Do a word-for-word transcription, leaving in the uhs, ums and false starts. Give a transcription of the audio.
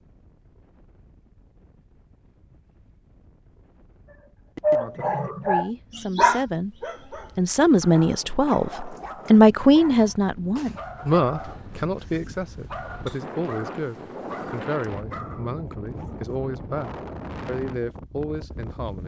Three, some seven, and some as many as twelve, and my queen has not one. Mirth cannot be excessive, but is always good. Contrariwise, melancholy is always bad. They live always in harmony.